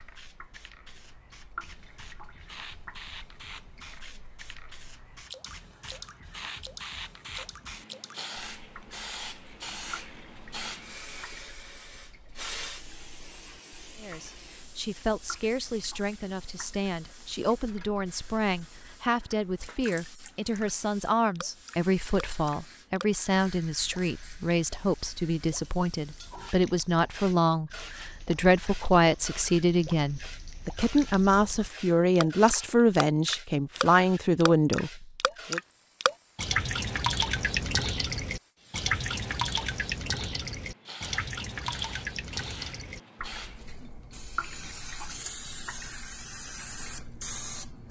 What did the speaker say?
Stairs. She felt scarcely strength enough to stand. She opened the door and sprang, half dead with fear, into her son's arms. Every footfall, every sound in the street, raised hopes to be disappointed. But it was not for long. The dreadful quiet succeeded again. The kitten, a mass of fury and lust for revenge, came flying through the window.